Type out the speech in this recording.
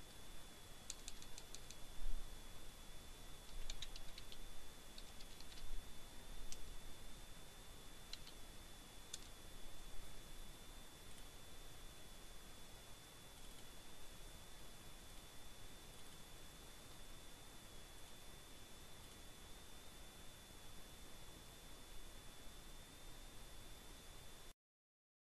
(no speech)